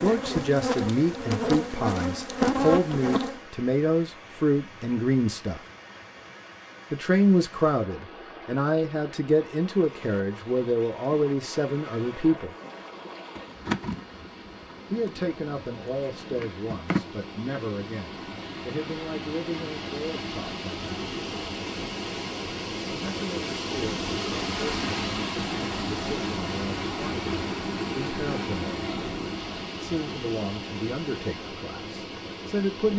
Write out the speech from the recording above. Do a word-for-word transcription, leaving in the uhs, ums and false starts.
George suggested meat and fruit pies, cold meat, tomatoes, fruit, and green stuff. The train was crowded, and I had to get into a carriage where there were already seven other people. He had taken up an oil stove once, but never again. It had been like living in a gourd shop for him. I never understood how a person would sit in a large quantity in airplanes. It seemed to belong to the undertaker class. Said it put